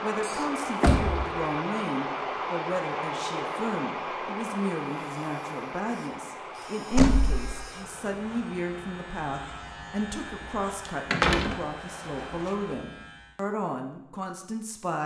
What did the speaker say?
Whether Constance feared the wrong name, or whether, as she affirmed, it was merely his natural badness, in any case, he suddenly veered from the path and took a crosscut down the rocky slope below them. Hard on, Constance spied